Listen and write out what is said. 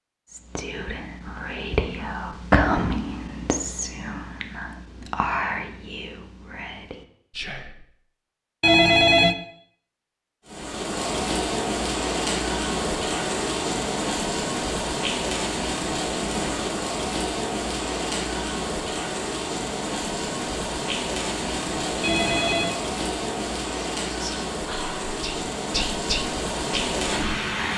Student radio coming soon. Are you ready? Check.